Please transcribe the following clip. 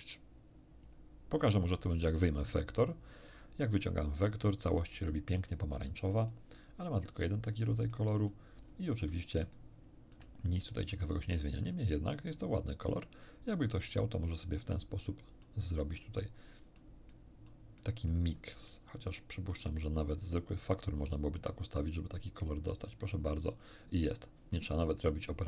Pokażę może, co będzie, jak wyjmę wektor. Jak wyciągam wektor, całość się robi pięknie pomarańczowa, ale ma tylko jeden taki rodzaj koloru i oczywiście nic tutaj ciekawego się nie zmienia. Niemniej jednak jest to ładny kolor. Jakby ktoś chciał, to może sobie w ten sposób zrobić tutaj taki miks, chociaż przypuszczam, że nawet zwykły faktor można byłoby tak ustawić, żeby taki kolor dostać. Proszę bardzo, i jest. Nie trzeba nawet robić operacji